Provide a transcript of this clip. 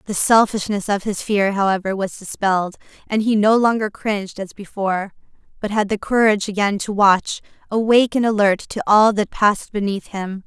The selfishness of his fear, however, was dispelled, and he no longer cringed as before, but had the courage again to watch, awake and alert to all that passed beneath him.